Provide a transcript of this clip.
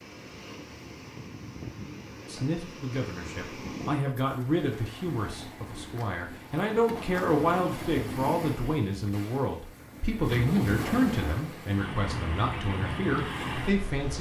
Sniffed the governorship. I have got rid of the humorous of a squire, and I don't care a wild fig for all the duennas in the world. People they hinder turn to them, and request them not to interfere. They fancy